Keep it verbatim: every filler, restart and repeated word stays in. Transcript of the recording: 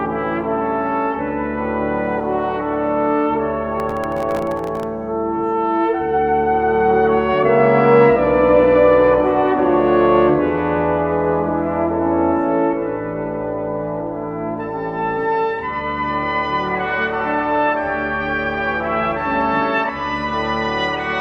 (no speech)